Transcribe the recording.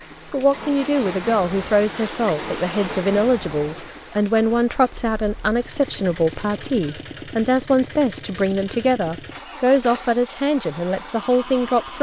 But what can you do with a girl who throws herself at the heads of ineligibles, and when one trots out an unexceptionable parti, and does one's best to bring them together, goes off at a tangent and lets the whole thing drop through?